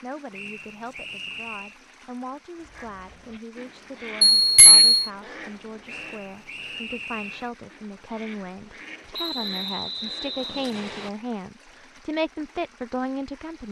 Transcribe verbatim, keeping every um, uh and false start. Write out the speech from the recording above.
nobody who could help it was abroad, and Walter was glad when he reached the door of his father's house in George's Square and could find shelter from the cutting wind, a hat on their heads, and stick a cane into their hands, to make them fit for going into company.